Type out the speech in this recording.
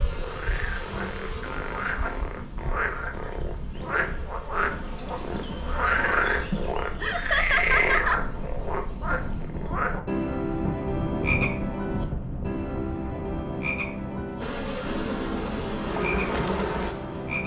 (no speech)